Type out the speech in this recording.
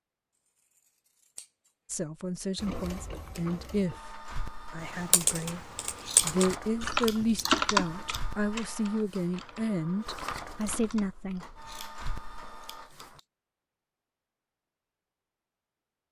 self on certain points, and if I have your brain, there is the least doubt I will see you again, and... I said nothing.